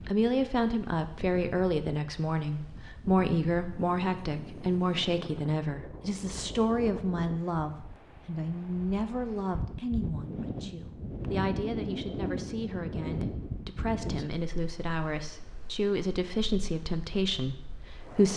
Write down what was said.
Amelia found him up very early the next morning, more eager, more hectic, and more shaky than ever. It is the story of my love, and I never loved anyone but you. The idea that he should never see her again depressed him in his lucid hours. Chu is a deficiency of temptation, whose